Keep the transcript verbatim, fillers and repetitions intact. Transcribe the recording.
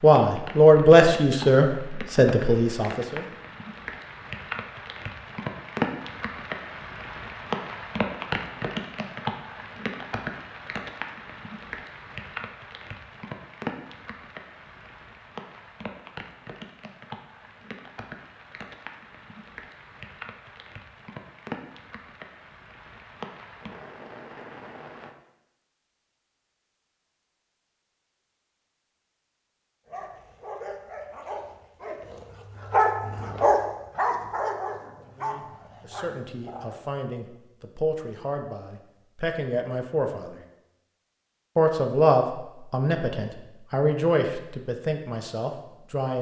Why, Lord bless you, sir, said the police officer. Certainty of finding the poultry hard by, pecking at my forefather. Courts of love, omnipotent, I rejoice to bethink myself, dry